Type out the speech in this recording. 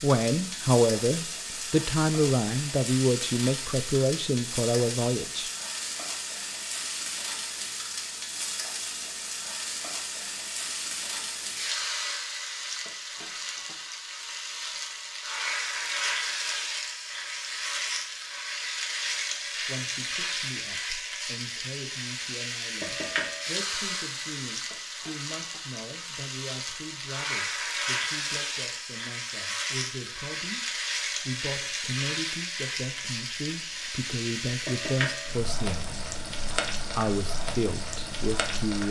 When, however, the time arrived that we were to make preparations for our voyage, when she picked me up and carried me to an island, great Prince of Genies, who must know that we are 3 brothers, the 2 black dogs and myself. With their body, we bought commodities of that country to carry back with us for sale. I was filled with curiosity.